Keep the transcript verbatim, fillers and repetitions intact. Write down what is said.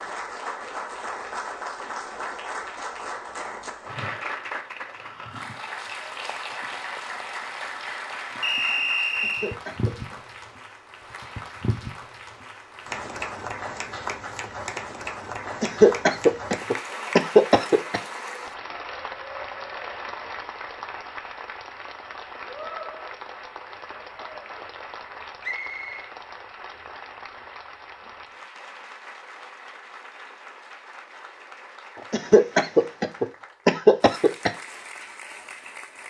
(no speech)